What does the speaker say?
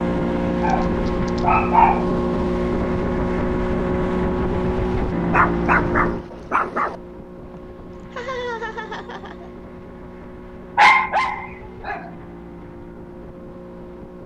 (no speech)